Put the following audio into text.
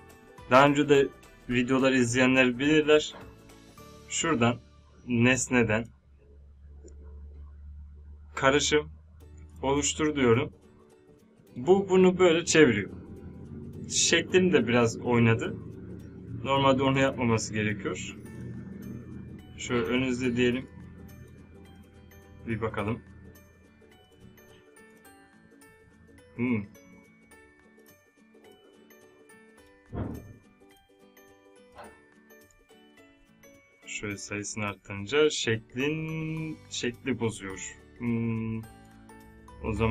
Daha önce de videoları izleyenler bilirler. Şuradan nesneden karışım oluştur diyorum. Bu bunu böyle çeviriyor. Şeklini de biraz oynadı. Normalde onu yapmaması gerekiyor. Şöyle önünüzde diyelim. Bir bakalım. Şöyle sayısını arttırınca şekli bozuyor. O zaman